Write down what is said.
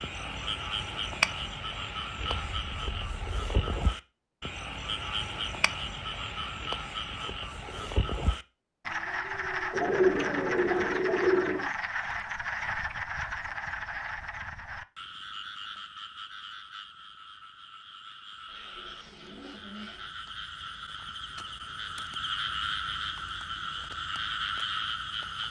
(no speech)